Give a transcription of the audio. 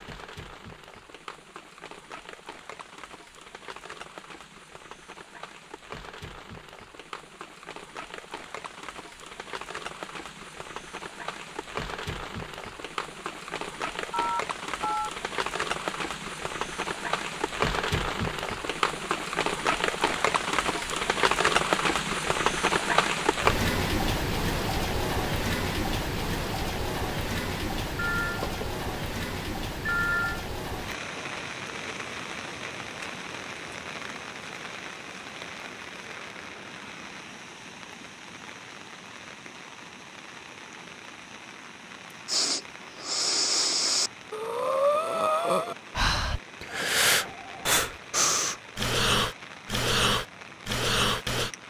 (no speech)